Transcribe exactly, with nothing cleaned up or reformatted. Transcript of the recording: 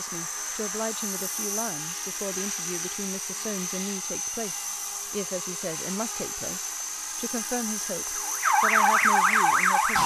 me to oblige him with a few lines before the interview between Mister Soames and me takes place, if, as he says, it must take place, to confirm his hope that I have no view in their presence.